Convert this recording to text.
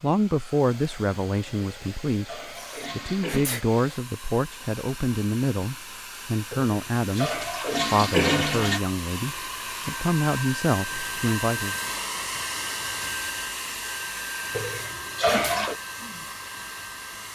Long before this revelation was complete, the two big doors of the porch had opened in the middle, and Colonel Adams, father of the furry young lady, had come out himself to invite her.